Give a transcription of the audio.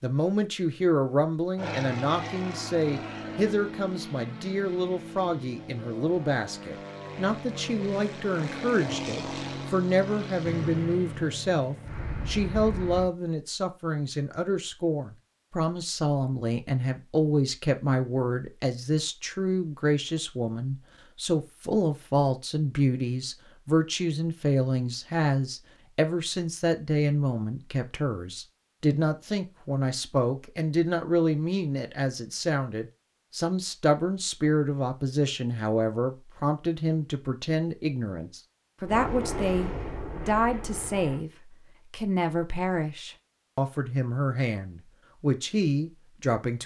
The moment you hear a rumbling and a knocking, say, "Hither comes my dear little froggy in her little basket." Not that she liked or encouraged it, for never having been moved herself, she held love and its sufferings in utter scorn. Promise solemnly, and have always kept my word, as this true, gracious woman, so full of faults and beauties, virtues and failings, has, ever since that day and moment, kept hers. Did not think when I spoke, and did not really mean it as it sounded. Some stubborn spirit of opposition, however, prompted him to pretend ignorance. For that which they died to save can never perish. Offered him her hand, which he, dropping to